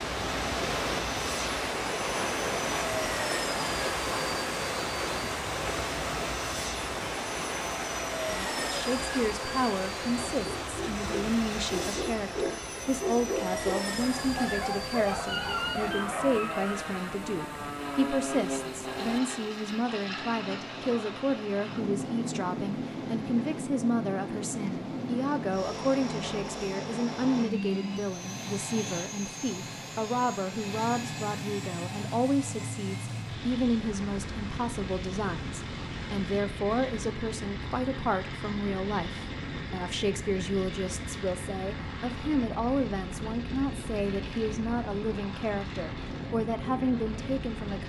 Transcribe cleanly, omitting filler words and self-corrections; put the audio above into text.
Shakespeare's power consists in the delineation of character. This old castle had once been convicted of heresy, but had been saved by his friend the Duke. He persists, then sees his mother in private, kills a courtier who is eavesdropping, and convicts his mother of her sin. Iago, according to Shakespeare, is an unmitigated villain, deceiver, and thief, a robber who robs Rodrigo and always succeeds even in his most impossible designs, and therefore is a person quite apart from real life. Shakespeare's eulogists will say, of him at all events one cannot say that he is not a living character, or that having been taken from the